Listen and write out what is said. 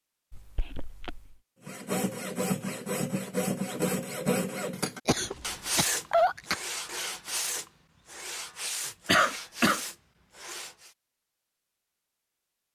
(no speech)